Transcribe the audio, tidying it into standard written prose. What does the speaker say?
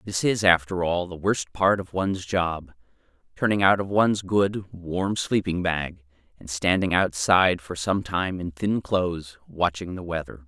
This is, after all, the worst part of one's job, turning out of one's good, warm sleeping bag and standing outside for some time in thin clothes, watching the weather.